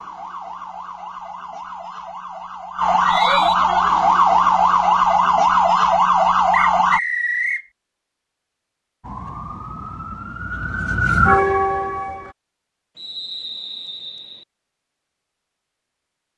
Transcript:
(no speech)